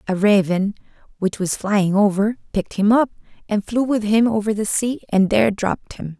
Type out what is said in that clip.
A raven, which was flying over, picked him up and flew with him over the sea and there dropped him.